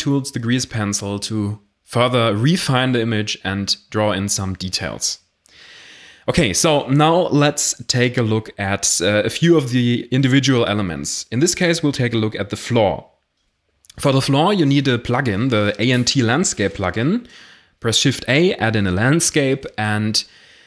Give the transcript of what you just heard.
tools, the grease pencil, to further refine the image and draw in some details. Okay, so now let's take a look at a few of the individual elements. In this case, we'll take a look at the floor. For the floor, you need a plugin, the ANT Landscape plugin. Press Shift A, add in a landscape, and